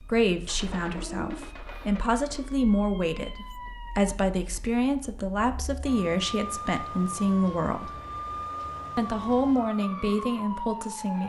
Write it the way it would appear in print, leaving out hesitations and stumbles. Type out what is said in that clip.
grave she found herself, and positively more weighted, as by the experience of the lapse of the years she had spent in seeing the world. Spent the whole morning bathing and poulticing me